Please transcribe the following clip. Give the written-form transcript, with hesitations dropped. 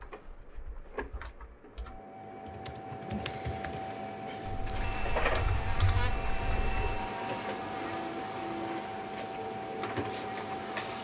(no speech)